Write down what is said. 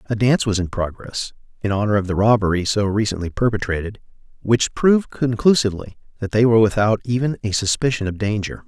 A dance was in progress in honor of the robbery so recently perpetrated, which proved conclusively that they were without even a suspicion of danger.